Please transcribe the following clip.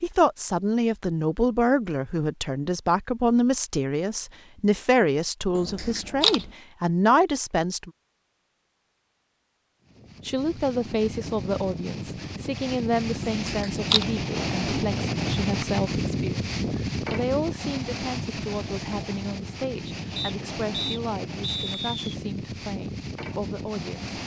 He thought suddenly of the noble burglar who had turned his back upon the mysterious, nefarious tools of his trade, and now dispensed. She looked at the faces of the audience, seeking in them the same sense of ridicule and perplexity she herself experienced. But they all seemed attentive to what was happening on the stage, and expressed delight which to Natasha seemed to feign, of the audience,